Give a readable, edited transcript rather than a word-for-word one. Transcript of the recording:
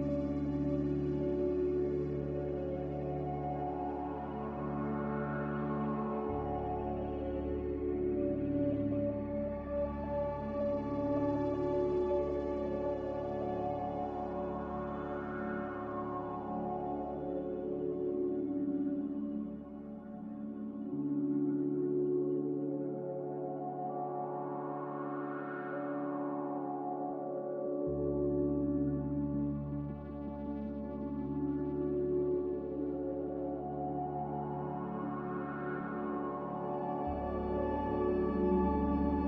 (no speech)